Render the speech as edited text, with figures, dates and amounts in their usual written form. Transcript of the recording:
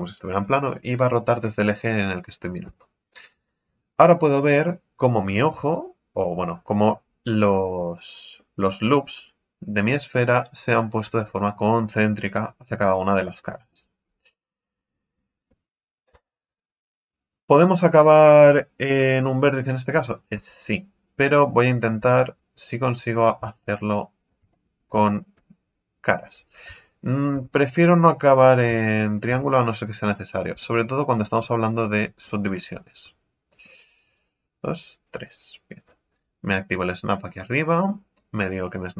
como si estuviera en plano, y va a rotar desde el eje en el que estoy mirando. Ahora puedo ver cómo mi ojo, o bueno, cómo los loops de mi esfera se han puesto de forma concéntrica hacia cada una de las caras. ¿Podemos acabar en un vértice en este caso? Sí, pero voy a intentar si consigo hacerlo con caras. Prefiero no acabar en triángulo a no ser que sea necesario, sobre todo cuando estamos hablando de subdivisiones. 2, 3. Bien. Me activo el snap aquí arriba, me digo que me